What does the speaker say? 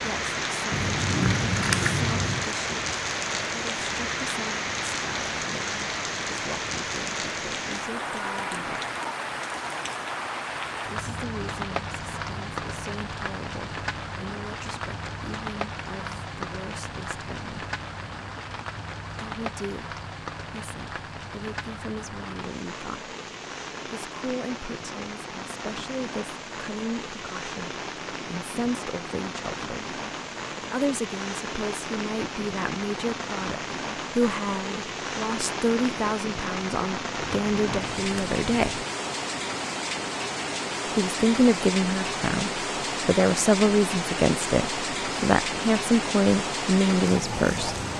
This is the reason suspense is so intolerable in the retrospect even of the worst least bad. All we do, he said, awaking from his wandering thought, is cool and pretends, especially this cunning precaution, incensed old lady Chelford. Others again suppose he might be that Major Craddock who had lost £30,000 on Danderdeckan the other day. He was thinking of giving her a crown, but there were several reasons against it, so that handsome coin remained in his purse.